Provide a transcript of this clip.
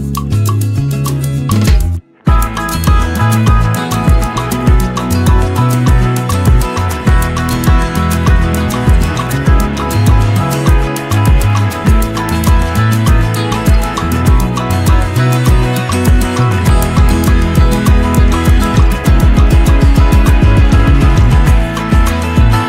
(no speech)